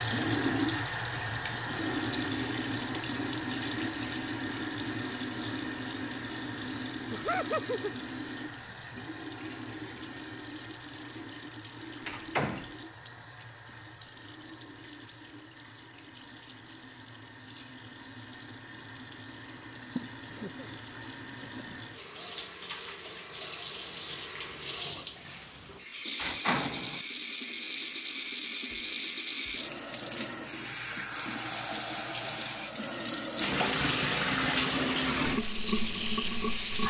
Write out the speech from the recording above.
(no speech)